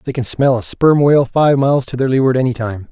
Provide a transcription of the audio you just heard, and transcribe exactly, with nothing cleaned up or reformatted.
They can smell a sperm whale five miles to their leeward anytime.